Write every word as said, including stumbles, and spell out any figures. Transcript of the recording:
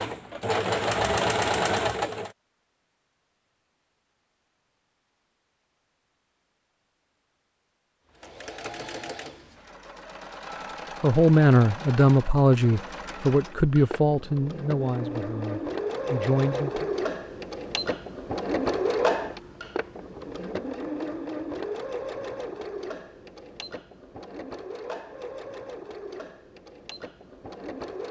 Her whole manner a dumb apology for what could be a fault in no wise but her own. He joined her.